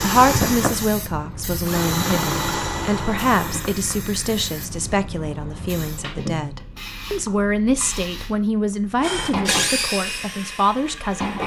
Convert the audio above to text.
The heart of Mrs. Wilcox was alone in heaven, and perhaps it is superstitious to speculate on the feelings of the dead. Things were in this state when he was invited to visit the court of his father's cousin,